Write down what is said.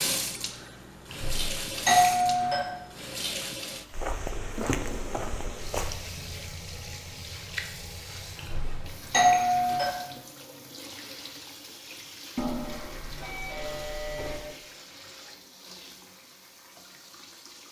(no speech)